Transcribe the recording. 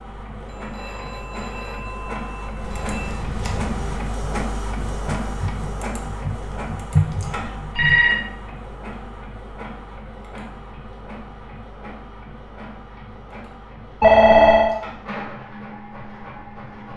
(no speech)